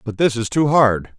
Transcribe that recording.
But this is too hard.